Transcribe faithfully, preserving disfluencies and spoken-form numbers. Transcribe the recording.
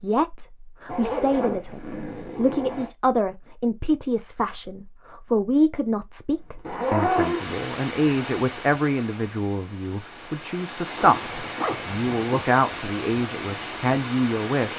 Yet we stayed a little, looking at each other in piteous fashion, for we could not speak. Insensible, an age at which every individual of you would choose to stop, and you will look out to the age at which, had you your wish,